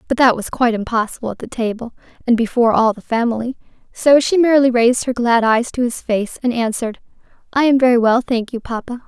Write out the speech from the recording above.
But that was quite impossible at the table, and before all the family, so she merely raised her glad eyes to his face and answered, "I am very well, thank you, Papa."